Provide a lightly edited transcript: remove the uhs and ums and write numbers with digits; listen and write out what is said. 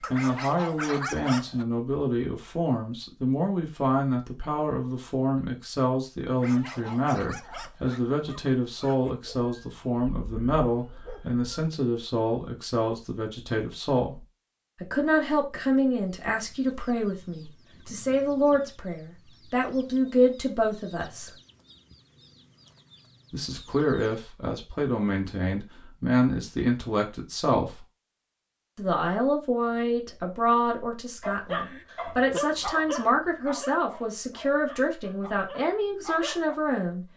And the higher we advance in the nobility of forms, the more we find that the power of the form excels the elementary matter, as the vegetative soul excels the form of the metal, and the sensitive soul excels the vegetative soul. I could not help coming in to ask you to pray with me, to say the Lord's Prayer. That will do good to both of us. This is clear if, as Plato maintained, man is the intellect itself. To the Isle of Wight, abroad, or to Scotland. But at such times Margaret herself was secure of drifting without any exertion of her own,